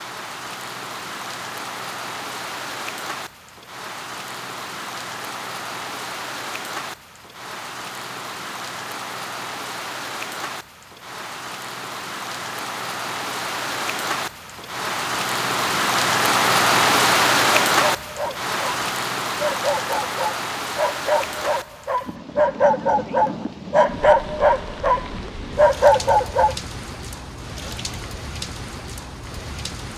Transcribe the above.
(no speech)